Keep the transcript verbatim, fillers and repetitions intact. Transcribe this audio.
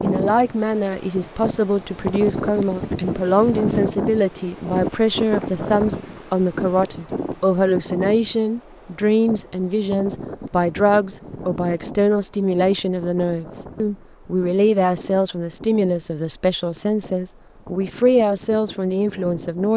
In a like manner it is possible to produce coma and prolonged insensibility by pressure of the thumbs on the carotid, or hallucination, dreams and visions by drugs or by external stimulation of the nerves. We relieve ourselves from the stimulus of the special senses, we free ourselves from the influence of noise